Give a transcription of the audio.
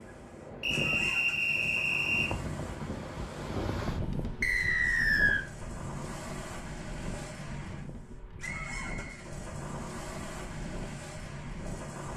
(no speech)